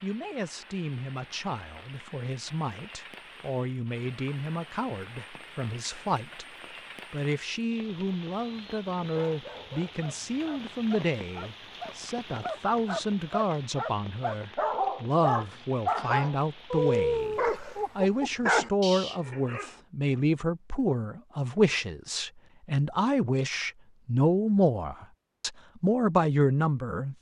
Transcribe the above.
You may esteem him a child for his might, or you may deem him a coward from his flight. But if she whom love doth honor be concealed from the day, set 1,000 guards upon her, love will find out the way. I wish her store of worth may leave her poor of wishes, and I wish no more. More by your number